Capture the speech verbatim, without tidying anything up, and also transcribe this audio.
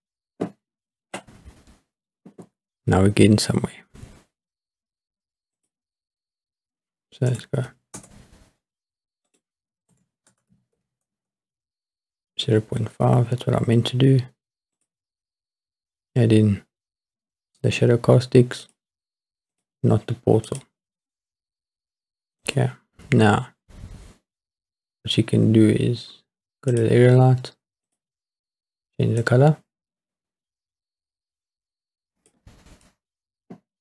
Now we're getting somewhere. So let's go zero point five, that's what I meant to do. Add in the shadow caustics, not the portal. Okay, now what you can do is go to the area light, change the color,